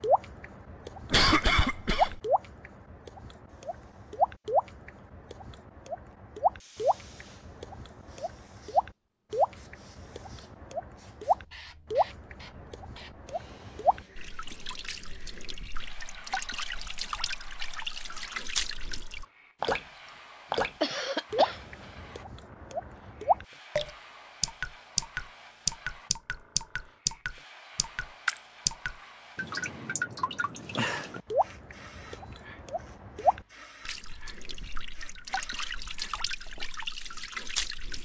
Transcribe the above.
(no speech)